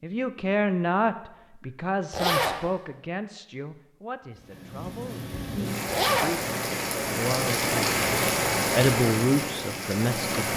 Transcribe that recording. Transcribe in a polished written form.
If you care not, because some spoke against you, what is the trouble? Edible roots of domestic